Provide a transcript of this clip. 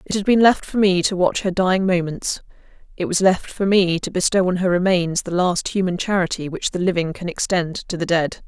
It had been left for me to watch her dying moments. It was left for me to bestow on her remains the last human charity which the living can extend to the dead.